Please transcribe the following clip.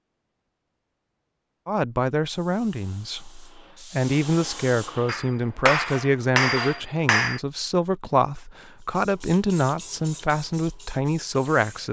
awed by their surroundings. And even the Scarecrow seemed impressed as he examined the rich hangings of silver cloth, caught up into knots and fastened with tiny silver axes.